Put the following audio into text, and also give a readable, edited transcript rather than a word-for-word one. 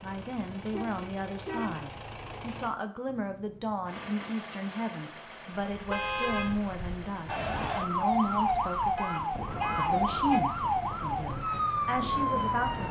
By then they were on the other side. He saw a glimmer of the dawn in the eastern heaven, but it was still more than dusk, and no man spoke again. "Of the machines," said Brunhilde. As she was about to